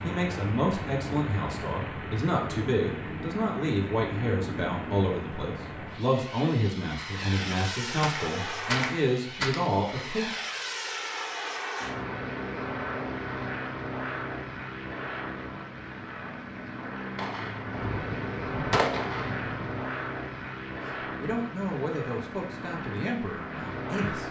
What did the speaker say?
He makes a most excellent house dog, is not too big, does not leave white hairs about all over the place, loves only his master and his master's household, and is, withal, We don't know whether those folks got to the Emperor or not. Amos,